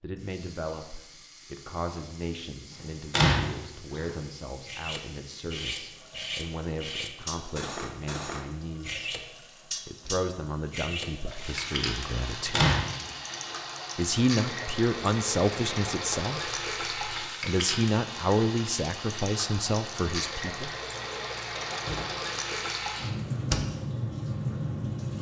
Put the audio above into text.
that it may develop. It causes nations and individuals to wear themselves out in its service, and when they have accomplished what mankind needs, it throws them on the dung heap of history and gratitude. Is he not pure unselfishness itself? And does he not hourly sacrifice himself for his people?